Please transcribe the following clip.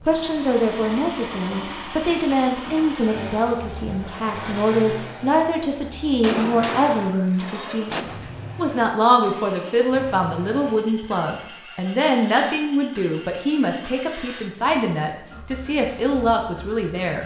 Questions are therefore necessary, but they demand infinite delicacy and tact in order neither to fatigue nor ever wound the feelings. It was not long before the fiddler found the little wooden plug, and then nothing would do but he must take a peep inside the nut to see if ill luck was really there.